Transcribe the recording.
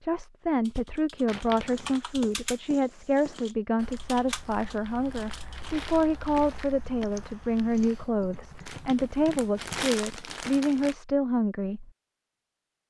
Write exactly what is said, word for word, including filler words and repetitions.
Just then Petruchio brought her some food, but she had scarcely begun to satisfy her hunger before he called for the tailor to bring her new clothes, and the table was cleared, leaving her still hungry.